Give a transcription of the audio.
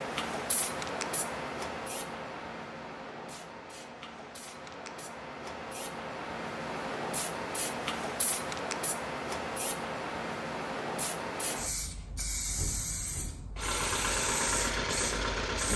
(no speech)